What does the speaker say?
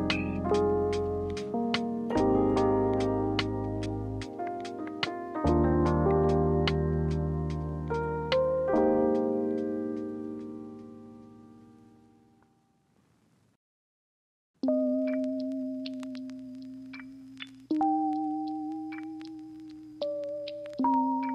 (no speech)